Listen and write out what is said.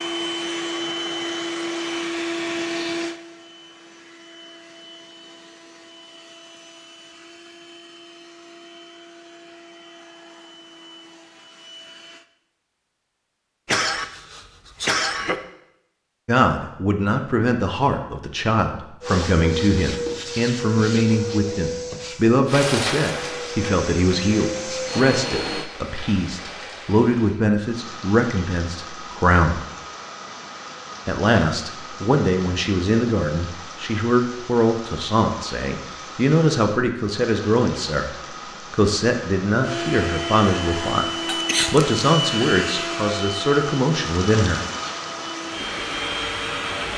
God would not prevent the heart of the child from coming to him and from remaining with him. Beloved by Cosette, he felt that he was healed, rested, appeased, loaded with benefits, recompensed, crowned. At last, one day when she was in the garden, she heard poor old Toussaint say, "Do you notice how pretty Cosette is growing, sir?" Cosette did not hear her father's reply, but Toussaint's words caused a sort of commotion within her.